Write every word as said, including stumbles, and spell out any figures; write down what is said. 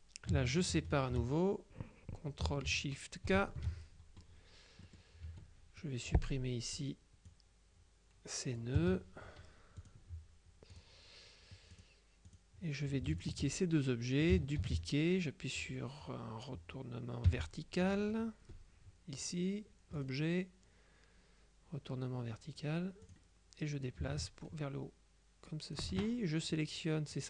Là, je sépare à nouveau. contrôle shift K. Je vais supprimer ici ces nœuds. Et je vais dupliquer ces deux objets. Dupliquer, j'appuie sur un retournement vertical. Ici, objet, retournement vertical. Et je déplace pour, vers le haut. Comme ceci. Je sélectionne ces